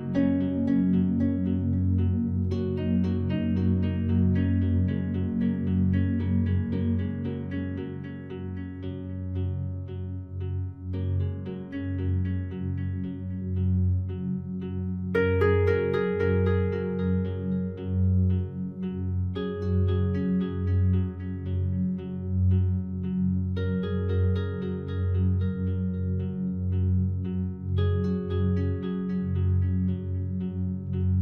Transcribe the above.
(no speech)